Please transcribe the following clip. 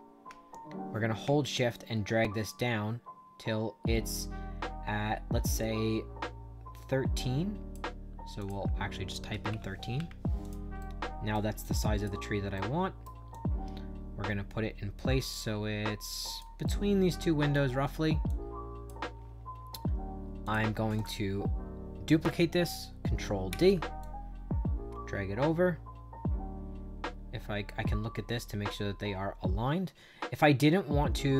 We're going to hold shift and drag this down till it's at, let's say, 13. So we'll actually just type in 13. Now that's the size of the tree that I want. We're going to put it in place so it's between these two windows roughly. I'm going to duplicate this, Control D, drag it over. If I can look at this to make sure that they are aligned. If I didn't want to